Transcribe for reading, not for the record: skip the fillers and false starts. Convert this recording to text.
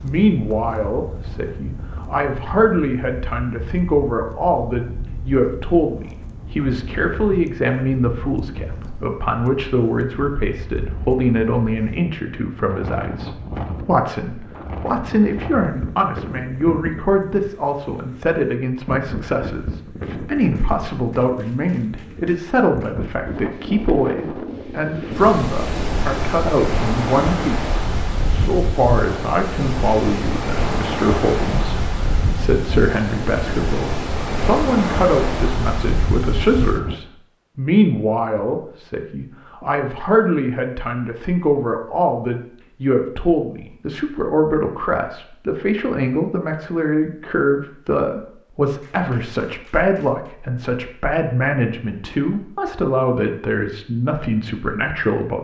"Meanwhile," said he, "I have hardly had time to think over all that you have told me." He was carefully examining the fool's cap, upon which the words were pasted, holding it only an inch or two from his eyes. "Watson, if you are an honest man, you will record this also, and set it against my successes. If any possible doubt remained, it is settled by the fact that 'keep away' and 'from the' are cut out in one piece." "So far as I can follow you, then, Mr. Holmes," said Sir Henry Baskerville, "someone cut out this message with the scissors." "Meanwhile," said he, "I have hardly had time to think over all that you have told me. The supraorbital crest, the facial angle, the maxillary curve, Was ever such bad luck, and such bad management too? I must allow that there is nothing supernatural about